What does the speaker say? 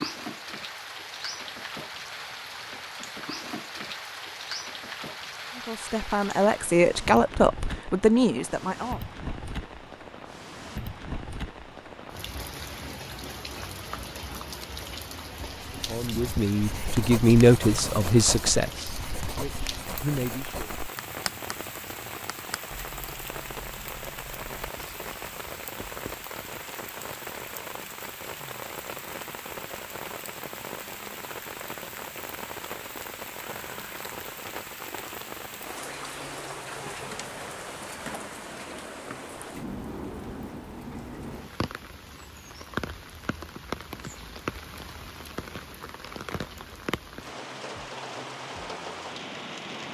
Uncle Stefan Alexievich galloped up with the news that my aunt... on with me to give me notice of his success. You may be sure.